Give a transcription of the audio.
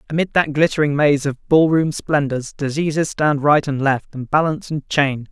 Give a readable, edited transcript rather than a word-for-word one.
Amid that glittering maze of ballroom splendors, diseases stand right and left and balance and chain.